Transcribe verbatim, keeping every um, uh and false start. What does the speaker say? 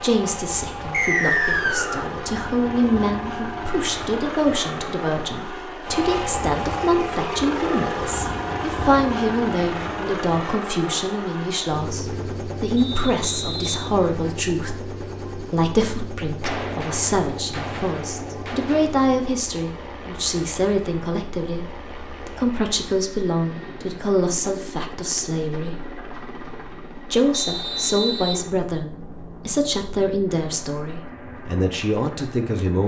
James the Second could not be hostile to holy men who pushed their devotion to the Virgin to the extent of manufacturing windmills. We find here and there, in the dark confusion of English laws, the impress of this horrible truth, like the footprint of a savage in a forest. The great eye of history, which sees everything collectively, the Comprachicos belong to the colossal fact of slavery. Joseph, sold by his brethren, is a chapter in their story. And that she ought to think of him